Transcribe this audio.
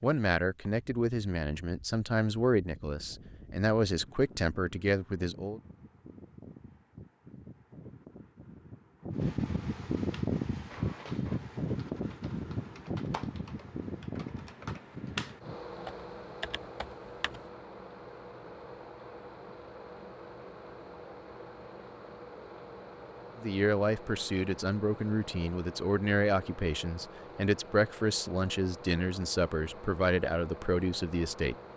One matter connected with his management sometimes worried Nicholas, and that was his quick temper together with his old... The year life pursued its unbroken routine with its ordinary occupations, and its breakfasts, lunches, dinners, and suppers provided out of the produce of the estate.